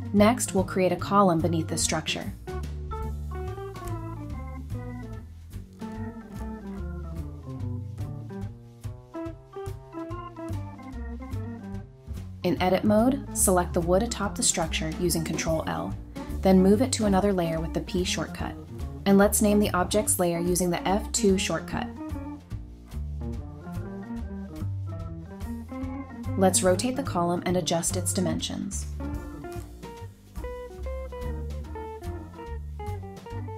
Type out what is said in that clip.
Next, we'll create a column beneath the structure. In edit mode, select the wood atop the structure using Ctrl-L, then move it to another layer with the P shortcut. And let's name the object's layer using the F2 shortcut. Let's rotate the column and adjust its dimensions.